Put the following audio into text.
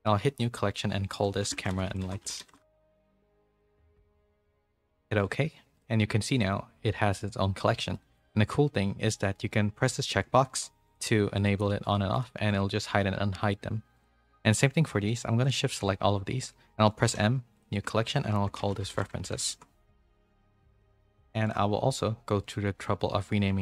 I'll hit new collection and call this camera and lights. Hit OK, and you can see now it has its own collection. And the cool thing is that you can press this checkbox to enable it on and off, and it'll just hide and unhide them. And same thing for these. I'm going to shift select all of these, and I'll press M, new collection, and I'll call this references. And I will also go through the trouble of renaming